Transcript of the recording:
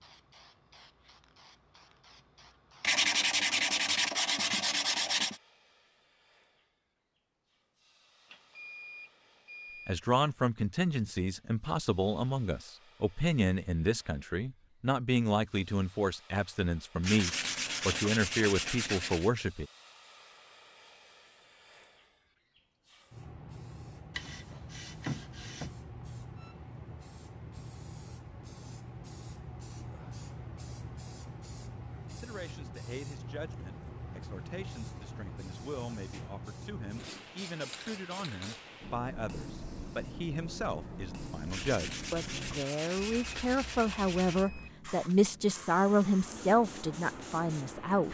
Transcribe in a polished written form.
As drawn from contingencies impossible among us. Opinion in this country, not being likely to enforce abstinence from meat or to interfere with people for worshiping. Considerations to aid his judgment, exhortations to strengthen his will may be offered to him, even obtruded on him by others. But he himself is the final judge. Was very careful, however, that Mr. Cyril himself did not find this out.